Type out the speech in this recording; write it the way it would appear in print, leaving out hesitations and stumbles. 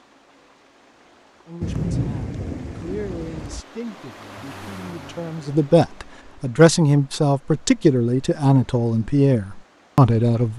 Englishman's hand, clearly and instinctively repeating the terms of the bet, addressing himself particularly to Anatole and Pierre. Wanted out of